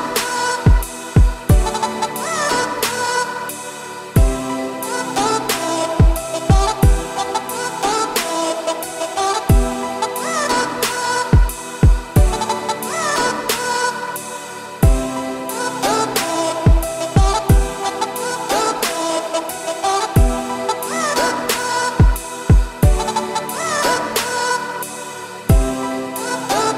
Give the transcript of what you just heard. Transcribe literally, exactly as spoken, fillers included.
(no speech)